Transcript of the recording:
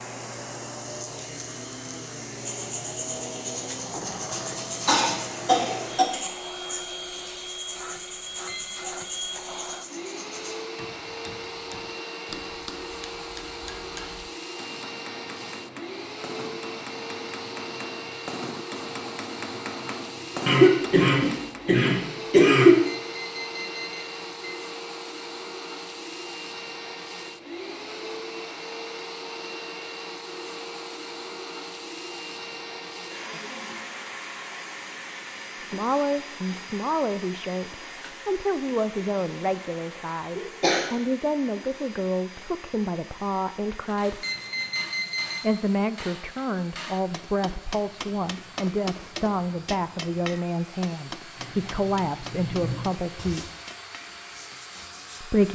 Smaller and smaller he shrank, until he was his own regular size. And again the little girl took him by the paw and cried. As the magter turned, all the breath pulsed once, and death stung the back of the other man's hand. He collapsed into a crumpled heap.